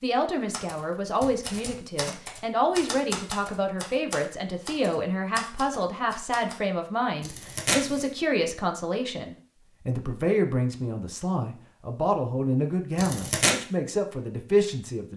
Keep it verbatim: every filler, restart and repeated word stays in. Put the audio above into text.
The elder Miss Gower was always communicative, and always ready to talk about her favorites, and to Theo, in her half-puzzled, half-sad frame of mind, this was a curious consolation. And the purveyor brings me on the sly a bottle holding a good gallon, which makes up for the deficiency of the